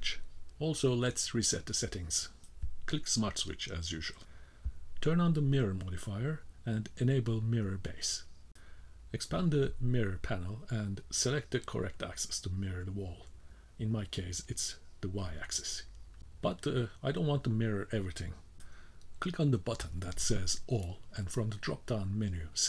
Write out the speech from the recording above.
Also, let's reset the settings. Click Smart Switch as usual. Turn on the mirror modifier and enable mirror base. Expand the mirror panel and select the correct axis to mirror the wall. In my case, it's the y-axis. But I don't want to mirror everything. Click on the button that says All, and from the drop-down menu,